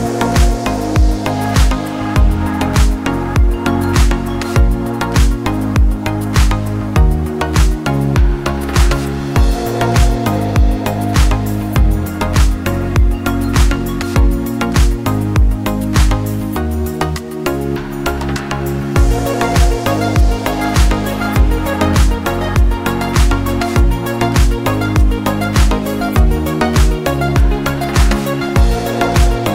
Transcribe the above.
(no speech)